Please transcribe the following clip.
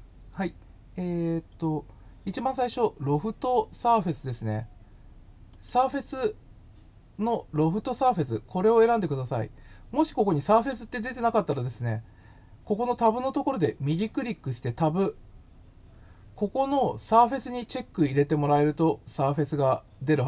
はい。一番最初、ロフトサーフェスですね。サーフェスのロフトサーフェス、これを選んでください。もしここにサーフェスって出てなかったらですね、ここのタブのところで右クリックしてタブ、ここのサーフェスにチェック入れてもらえるとサーフェスが出る